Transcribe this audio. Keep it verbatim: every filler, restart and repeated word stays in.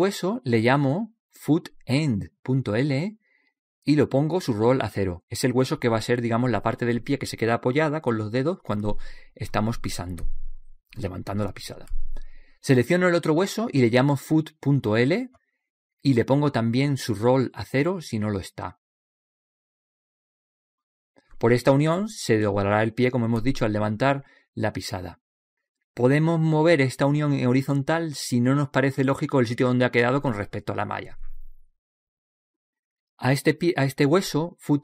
Eso le llamo footend.l y lo pongo su roll a cero. Es el hueso que va a ser, digamos, la parte del pie que se queda apoyada con los dedos cuando estamos pisando, levantando la pisada. Selecciono el otro hueso y le llamo foot.l y le pongo también su roll a cero si no lo está. Por esta unión se doblará el pie, como hemos dicho, al levantar la pisada. Podemos mover esta unión en horizontal si no nos parece lógico el sitio donde ha quedado con respecto a la malla. A este, pie, a este hueso, foot